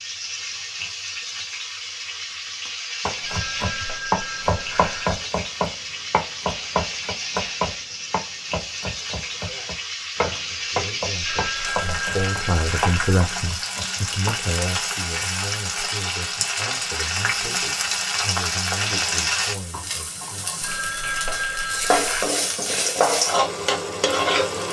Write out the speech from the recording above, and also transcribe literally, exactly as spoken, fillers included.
Cloud of interaction. We can look at our sphere and more explore different parts of the mutated and the genetically formed of